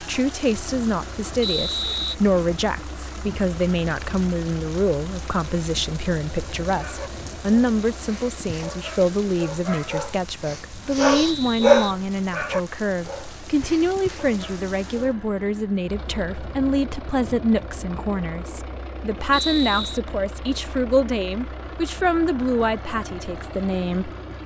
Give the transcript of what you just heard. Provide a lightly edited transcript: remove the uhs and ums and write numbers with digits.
True taste is not fastidious, nor rejects, because they may not come within the rule of composition pure and picturesque, unnumbered simple scenes which fill the leaves of nature's sketchbook. The lanes wind along in a natural curve, continually fringed with irregular borders of native turf, and lead to pleasant nooks and corners. The patten now supports each frugal dame, which from the blue-eyed Patty takes the name.